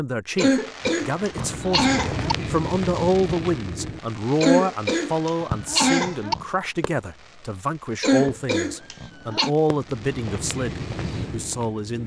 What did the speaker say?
their chief, gather its force from under all the winds, and roar and follow and sing and crash together to vanquish all things, and all at the bidding of Slid, whose soul is in